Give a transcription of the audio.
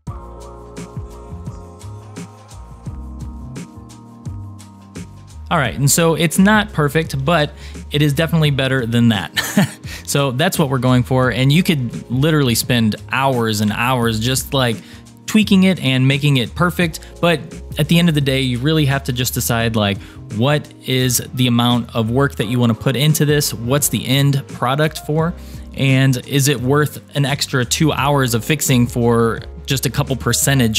All right, and so it's not perfect, but it is definitely better than that. So that's what we're going for, and you could literally spend hours and hours just like tweaking it and making it perfect, but at the end of the day, you really have to just decide like, what is the amount of work that you want to put into this? What's the end product for? And is it worth an extra 2 hours of fixing for just a couple percentage